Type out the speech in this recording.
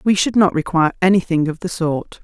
We should not require anything of the sort.